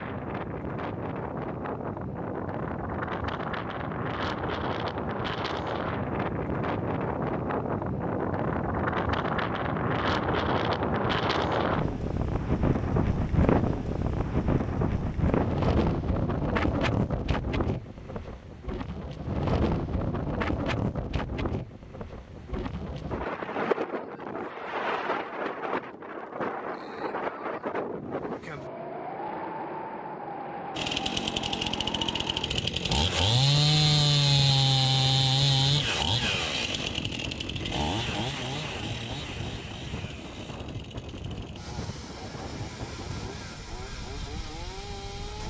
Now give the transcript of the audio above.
(no speech)